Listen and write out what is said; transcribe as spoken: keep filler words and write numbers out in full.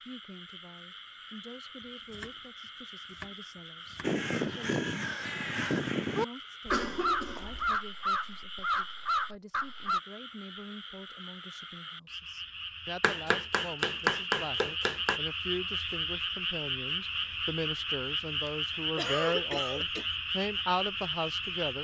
You came to buy, and those who did were looked at suspiciously by the sellers. The most stable, light-heavier fortunes affected by the siege in the great neighboring port among the shipping houses. At the last moment Missus Blackett and a few distinguished companions, the ministers and those who were very old, came out of the house together.